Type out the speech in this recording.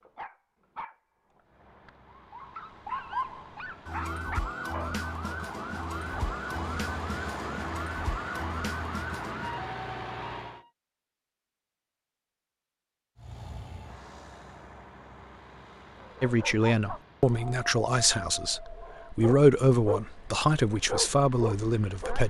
Every Chileno, forming natural ice houses. We rode over one, the height of which was far below the limit of perpetual